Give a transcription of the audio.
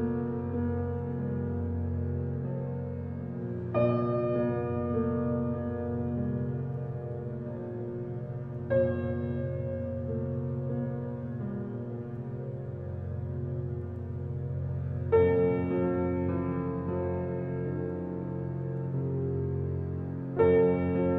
(no speech)